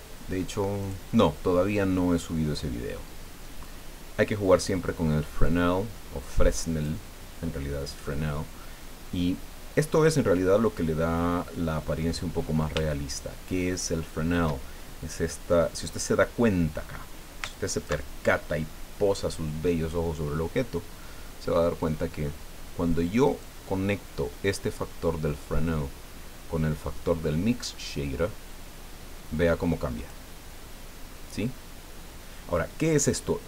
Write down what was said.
De hecho, no, todavía no he subido ese video. Hay que jugar siempre con el Fresnel o Fresnel, en realidad es Fresnel, y esto es en realidad lo que le da la apariencia un poco más realista. ¿Qué es el Fresnel? Es esta, si usted se da cuenta acá, si usted se percata y posa sus bellos ojos sobre el objeto, se va a dar cuenta que cuando yo conecto este factor del Fresnel con el factor del Mix Shader, vea cómo cambia. ¿Sí? Ahora, ¿qué es esto?